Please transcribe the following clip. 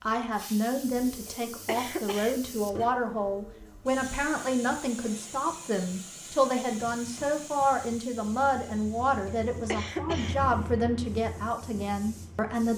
I have known them to take off the road to a waterhole when apparently nothing could stop them, till they had gone so far into the mud and water that it was a hard job for them to get out again. And the